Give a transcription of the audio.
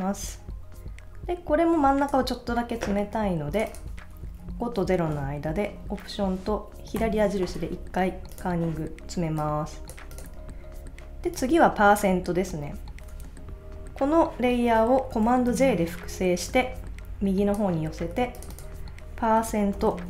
ます。でこれも真ん中をちょっとだけ詰めたいので、5と0の間でオプションと左矢印で1回カーニング詰めます。で次はパーセントですね。このレイヤーをコマンド J で複製して右の方に寄せてパーセント